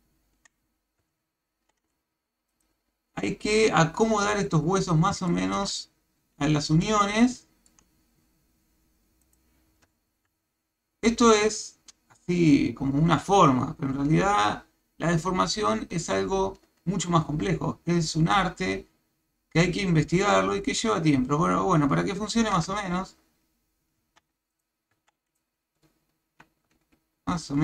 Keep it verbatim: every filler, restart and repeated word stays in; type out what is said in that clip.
Hay que acomodar estos huesos más o menos en las uniones. Esto es así como una forma, pero en realidad la deformación es algo mucho más complejo. Es un arte que hay que investigarlo y que lleva tiempo. Bueno, bueno, para que funcione más o menos. Más o menos.